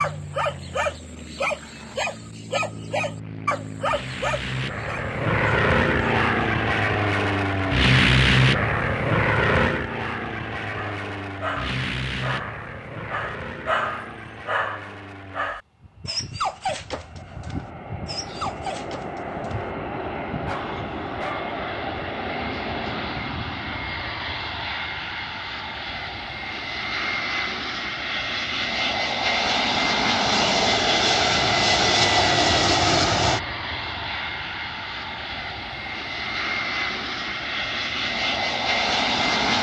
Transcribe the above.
(no speech)